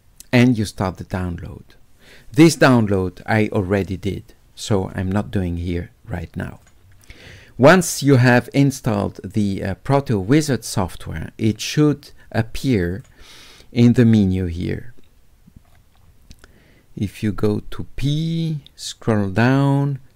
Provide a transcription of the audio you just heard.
and you start the download. This download I already did, so I'm not doing here right now. Once you have installed the ProteoWizard software, it should appear in the menu here. If you go to P, scroll down,